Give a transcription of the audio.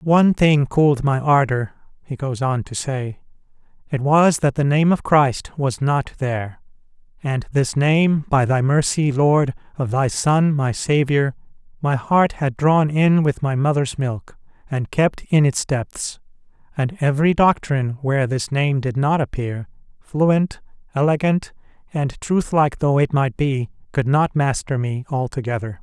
One thing cooled my ardor, he goes on to say. It was that the name of Christ was not there. And this name, by thy mercy, Lord, of thy Son, my Saviour, my heart had drawn in with my mother's milk, and kept in its depths. And every doctrine where this name did not appear, fluent, elegant, and truth-like though it might be, could not master me altogether.